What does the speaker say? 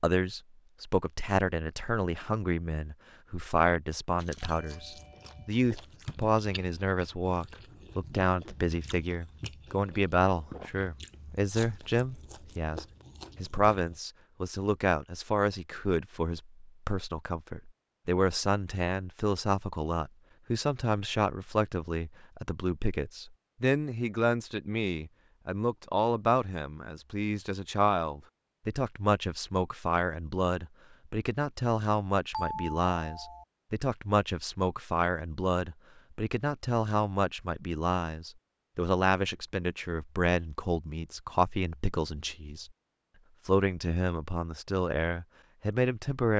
Others spoke of tattered and eternally hungry men who fired despondent powders. The youth, pausing in his nervous walk, looked down at the busy figure. "Going to be a battle, sure." "Is there, Jim?" he asked. His province was to look out as far as he could for his personal comfort. They were a sun-tanned, philosophical lot, who sometimes shot reflectively at the blue pickets. Then he glanced at me, and looked all about him as pleased as a child. They talked much of smoke, fire, and blood, but he could not tell how much might be lies. The There was a lavish expenditure of bread and cold meats, coffee and pickles and cheese. Floating to him upon the still air had made him temporarily